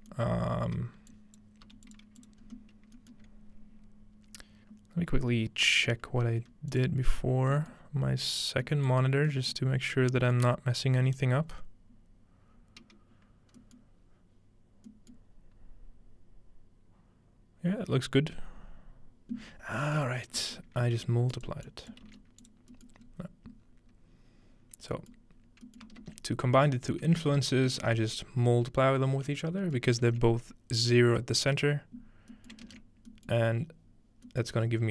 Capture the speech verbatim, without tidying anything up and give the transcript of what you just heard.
Um, let me quickly check what I did before my second monitor just to make sure that I'm not messing anything up. Yeah, it looks good. All right, I just multiplied it. So to combine the two influences, I just multiply them with each other because they're both zero at the center. And that's going to give me